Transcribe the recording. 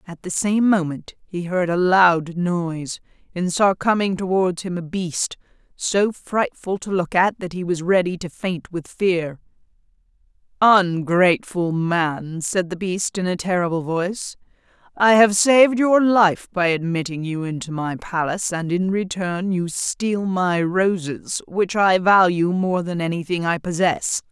At the same moment he heard a loud noise, and saw coming towards him a beast, so frightful to look at that he was ready to faint with fear. "Ungrateful man," said the beast in a terrible voice, "I have saved your life by admitting you into my palace, and in return you steal my roses, which I value more than anything I possess.